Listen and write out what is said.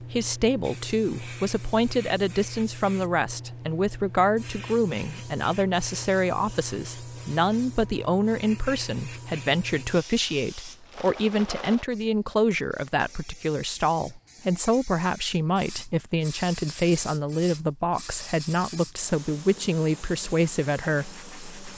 His stable, too, was appointed at a distance from the rest, and with regard to grooming and other necessary offices, none but the owner in person had ventured to officiate, or even to enter the enclosure of that particular stall. And so perhaps she might, if the enchanted face on the lid of the box had not looked so bewitchingly persuasive at her.